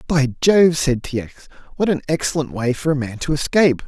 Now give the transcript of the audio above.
"By Jove," said T. X., "what an excellent way for a man to escape!